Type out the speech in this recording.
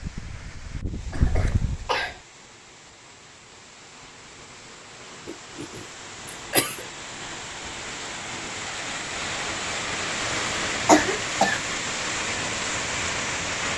(no speech)